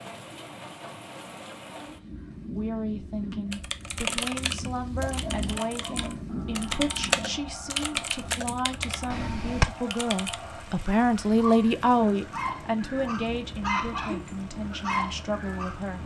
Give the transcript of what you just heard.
Weary thinking, between slumber and waking, in which she seemed to fly to some beautiful girl, apparently Lady Aoi, and to engage in bitter contention and struggle with her.